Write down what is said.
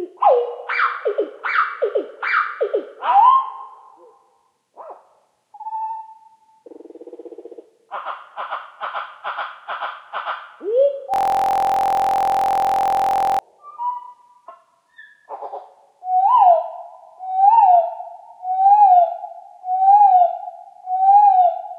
(no speech)